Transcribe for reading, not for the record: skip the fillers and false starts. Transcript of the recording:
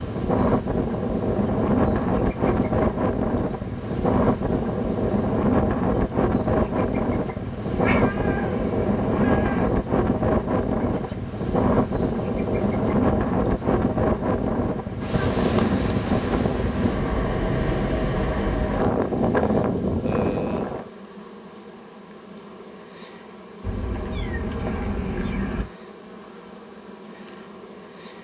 (no speech)